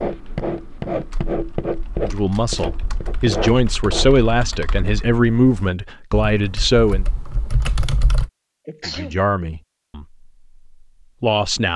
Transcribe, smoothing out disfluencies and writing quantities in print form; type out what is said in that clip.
muscle. His joints were so elastic and his every movement glided so in. Did you jar me? Lost now.